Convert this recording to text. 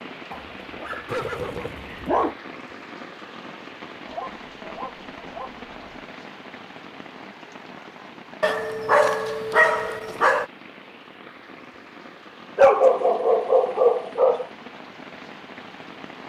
(no speech)